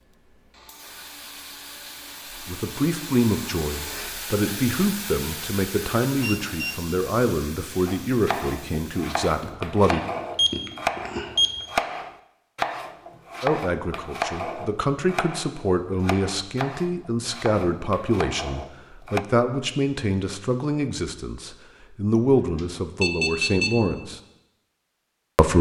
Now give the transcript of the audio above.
with a brief gleam of joy that it behooved them to make a timely retreat from their island before the Iroquois came to exact the bloody. Without agriculture, the country could support only a scanty and scattered population like that which maintained a struggling existence in the wilderness of the lower St. Lawrence.